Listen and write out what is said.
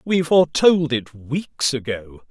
We foretold it weeks ago.